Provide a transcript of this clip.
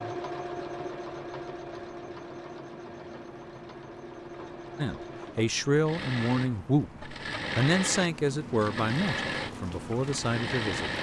A shrill and warning whoop, and then sank as it were by magic from before the sight of the visitor.